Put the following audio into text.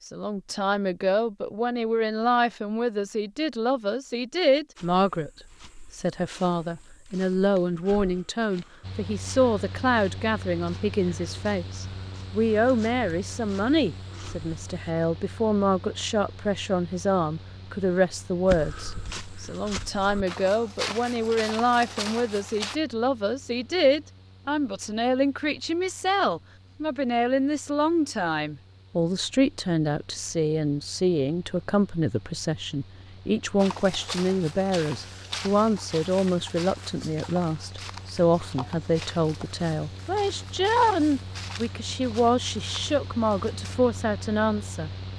It's a long time ago, but when he were in life and with us, he did love us, he did. Margaret, said her father, in a low and warning tone, for he saw the cloud gathering on Higgins's face. We owe Mary some money, said Mr. Hale, before Margaret's sharp pressure on his arm could arrest the words. It's a long time ago, but when he were in life and with us, he did love us, he did. I'm but an ailing creature mysel'. I've been ailing this long time. All the street turned out to see, and seeing, to accompany the procession, each one questioning the bearers, who answered almost reluctantly at last, so often had they told the tale. Where's Joan? Weak as she was, she shook Margaret to force out an answer.